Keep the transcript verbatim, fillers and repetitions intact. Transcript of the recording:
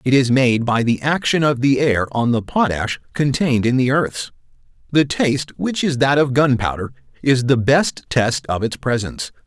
It is made by the action of the air on the potash contained in the earths. The taste, which is that of gunpowder, is the best test of its presence,